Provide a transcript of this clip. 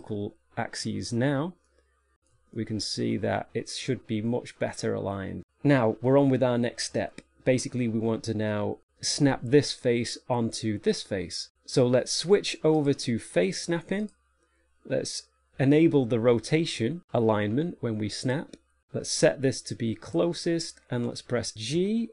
axes now, we can see that it should be much better aligned. Now we're on with our next step. Basically we want to now snap this face onto this face. So let's switch over to face snapping. Let's enable the rotation alignment when we snap. Let's set this to be closest and let's press G